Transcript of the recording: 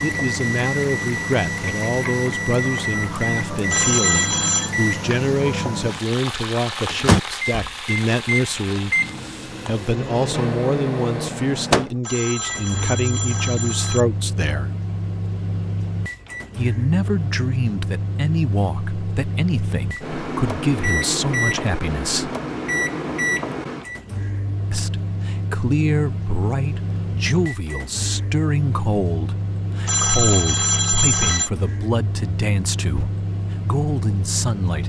It is a matter of regret that all those brothers in craft and feeling, whose generations have learned to walk a ship's deck in that nursery, have been also more than once fiercely engaged in cutting each other's throats there. He had never dreamed that any walk, that anything, could give him so much happiness. Clear, bright, jovial, stirring cold. Cold, piping for the blood to dance to. Golden sunlight